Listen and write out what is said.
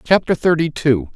Chapter 32.